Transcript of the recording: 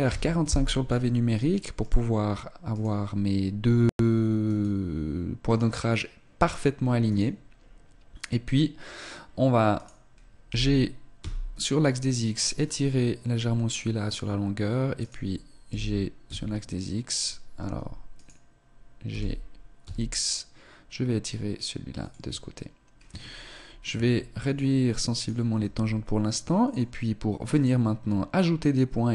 45 sur le pavé numérique pour pouvoir avoir mes 2 points d'ancrage parfaitement alignés. Et puis j'ai sur l'axe des X étiré légèrement celui-là sur la longueur, et puis j'ai sur l'axe des X, alors j'ai X, je vais étirer celui-là de ce côté. Je vais réduire sensiblement les tangentes pour l'instant, et puis pour venir maintenant ajouter des points